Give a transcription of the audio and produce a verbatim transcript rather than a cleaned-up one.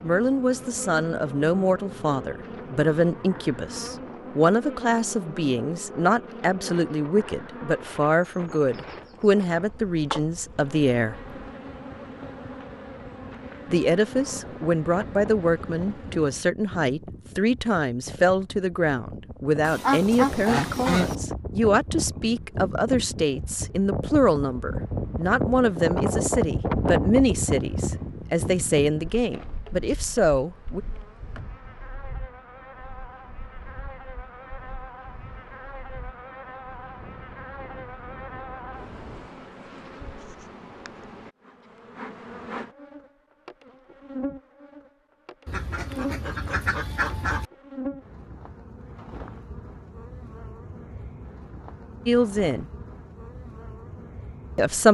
Merlin was the son of no mortal father, but of an incubus, one of a class of beings not absolutely wicked, but far from good, who inhabit the regions of the air. The edifice, when brought by the workmen to a certain height, three times fell to the ground, without any apparent cause. You ought to speak of other states in the plural number. Not one of them is a city, but many cities, as they say in the game. But if so, feels in of some